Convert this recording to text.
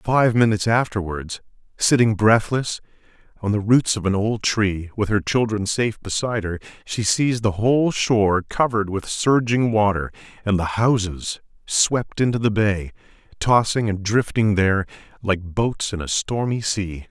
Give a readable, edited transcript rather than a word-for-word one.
5 minutes afterwards, sitting breathless on the roots of an old tree with her children safe beside her, she sees the whole shore covered with surging water and the houses swept into the bay, tossing and drifting there like boats in a stormy sea.